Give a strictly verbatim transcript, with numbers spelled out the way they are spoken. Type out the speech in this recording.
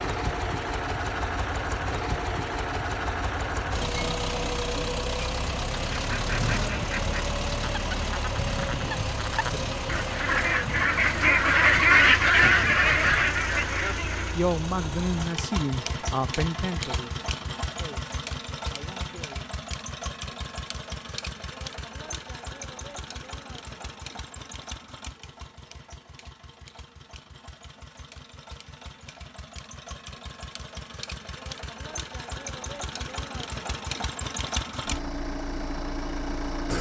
Yo, Max, benvenuto nel Siri. Ah, penitentiary. Hey, I wanna play.